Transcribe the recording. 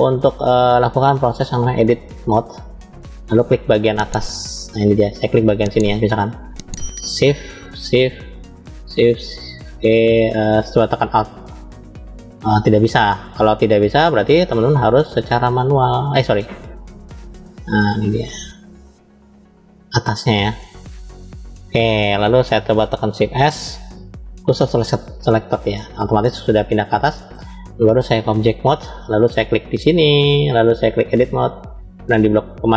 untuk lakukan proses sama edit mode, lalu klik bagian atas. Nah ini dia, saya klik bagian sini ya, misalkan shift setelah tekan alt. Tidak bisa. Kalau tidak bisa berarti teman-teman harus secara manual. Nah ini dia atasnya ya. Oke, lalu saya coba tekan shift S, khusus selected ya, otomatis sudah pindah ke atas. Baru saya object mode, lalu saya klik di sini, lalu saya klik edit mode, dan di blok